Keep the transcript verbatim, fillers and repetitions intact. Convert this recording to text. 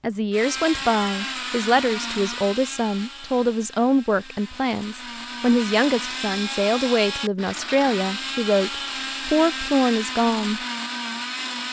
As the years went by, his letters to his oldest son told of his own work and plans. When his youngest son sailed away to live in Australia, he wrote, "Poor Plorn is gone.